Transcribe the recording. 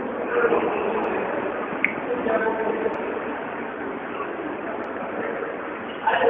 (no speech)